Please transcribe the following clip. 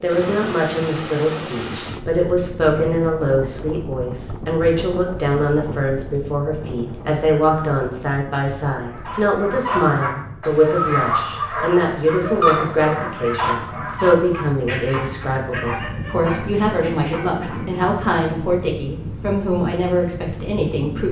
There was not much in this little speech, but it was spoken in a low, sweet voice, and Rachel looked down on the ferns before her feet as they walked on side by side, not with a smile, but with a blush, and that beautiful look of gratification, so becoming and indescribable. Of course, you have earned my good luck, and how kind poor Dickie, from whom I never expected anything, proved